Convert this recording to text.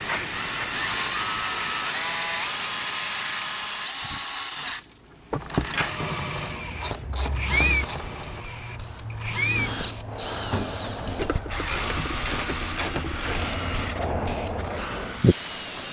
(no speech)